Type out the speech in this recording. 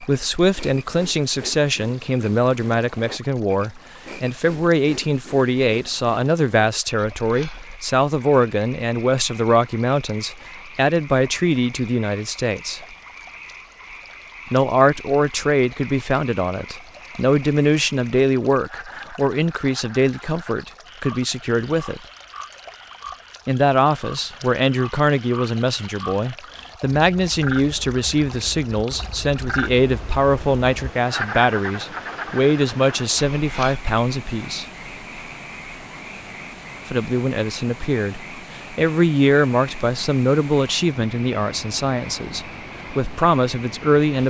With swift and clinching succession came the melodramatic Mexican War, and February 1848 saw another vast territory, south of Oregon and west of the Rocky Mountains, added by treaty to the United States. No art or trade could be founded on it. No diminution of daily work or increase of daily comfort could be secured with it. In that office, where Andrew Carnegie was a messenger boy, the magnets in use to receive the signals sent with the aid of powerful nitric acid batteries weighed as much as 75 pounds apiece. Inevitably, when Edison appeared, every year marked by some notable achievement in the arts and sciences, with promise of its early and